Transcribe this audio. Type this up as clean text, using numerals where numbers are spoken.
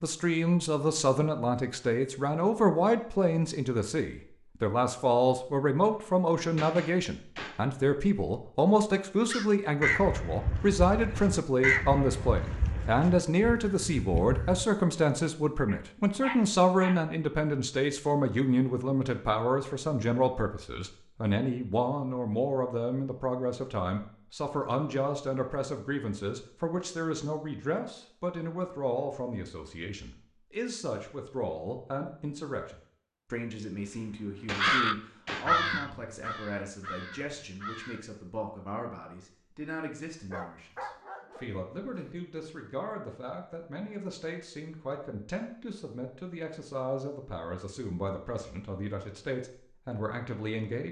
The streams of the southern Atlantic states ran over wide plains into the sea. Their last falls were remote from ocean navigation, and their people, almost exclusively agricultural, resided principally on this plain, and as near to the seaboard as circumstances would permit. When certain sovereign and independent states form a union with limited powers for some general purposes, and any one or more of them in the progress of time suffer unjust and oppressive grievances for which there is no redress but in a withdrawal from the association. Is such withdrawal an insurrection? Strange as it may seem to a human being, all the complex apparatus of digestion which makes up the bulk of our bodies did not exist in the Martians. Feel at liberty to disregard the fact that many of the states seemed quite content to submit to the exercise of the powers assumed by the President of the United States and were actively engaged